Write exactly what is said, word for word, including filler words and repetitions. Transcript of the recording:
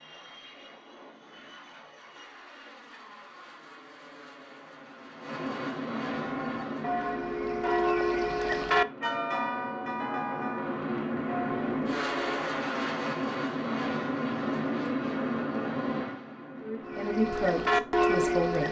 Enemy approach. Peaceful Ridge.